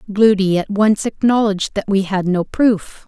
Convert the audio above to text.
Gloody at once acknowledged that we had no proof.